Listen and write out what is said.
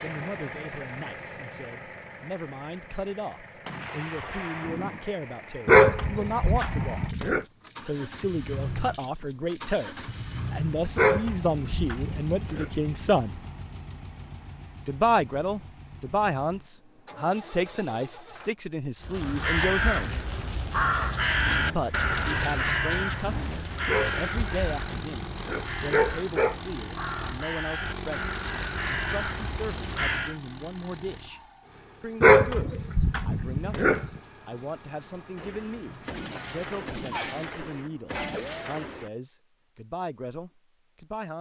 Then your mother gave her a knife and said, "Never mind, cut it off. When you are 3, you will not care about toes. You will not want to walk." So the silly girl cut off her great toe, and thus squeezed on the shoe and went to the king's son. "Goodbye, Gretel. Goodbye, Hans." Hans takes the knife, sticks it in his sleeve, and goes home. But he had a strange custom. Every day after dinner, when the table was cleared and no one else was present, the trusty servant had to bring him one more dish. "Bring what's good." "I bring nothing. I want to have something given me." Gretel presents Hans with a needle. Hans says, "Goodbye, Gretel." "Goodbye, Hans."